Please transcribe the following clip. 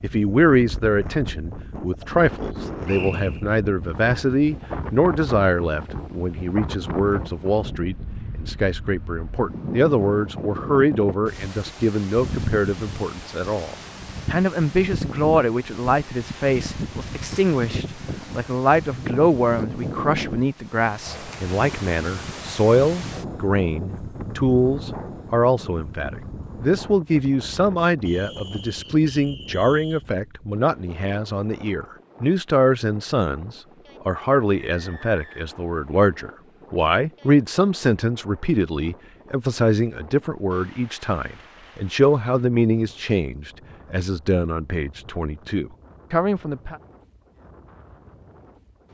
If he wearies their attention with trifles, they will have neither vivacity nor desire left when he reaches words of Wall Street and skyscraper importance. The other words were hurried over and thus given no comparative importance at all. The kind of ambitious glory which had lighted his face was extinguished, like the light of glowworms we crush beneath the grass. In like manner, soil, grain, tools are also emphatic. This will give you some idea of the displeasing, jarring effect monotony has on the ear. New stars and suns are hardly as emphatic as the word larger. Why? Read some sentence repeatedly, emphasizing a different word each time, and show how the meaning is changed, as is done on page 22. Covering from the